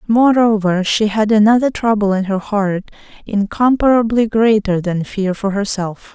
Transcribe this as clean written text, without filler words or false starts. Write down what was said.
Moreover, she had another trouble in her heart, incomparably greater than fear for herself.